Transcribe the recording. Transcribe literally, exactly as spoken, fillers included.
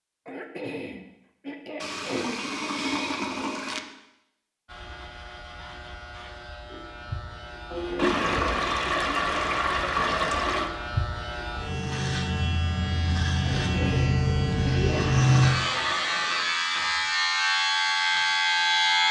(no speech)